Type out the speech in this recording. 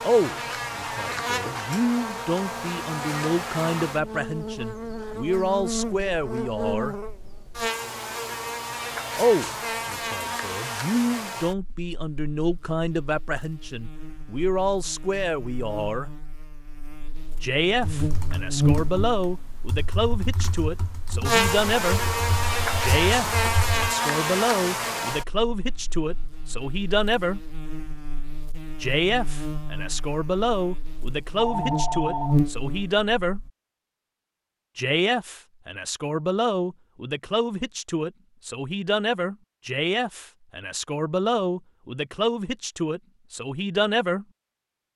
Oh, you don't be under no kind of apprehension. We're all square, we are. Oh, you don't be under no kind of apprehension. We're all square, we are. JF, and a score below, with a clove hitch to it, so he done ever. JF, and a score below, with a clove hitch to it, so he done ever. JF, and a score below, with a clove hitch to it, so he done ever. JF, and a score below, with a clove hitch to it, so he done ever. JF, and a score below, with a clove hitch to it, so he done ever.